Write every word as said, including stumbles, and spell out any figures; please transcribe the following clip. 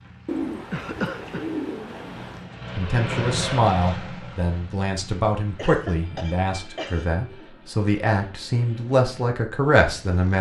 Contemptuous smile, then glanced about him quickly and asked for that. So the act seemed less like a caress than a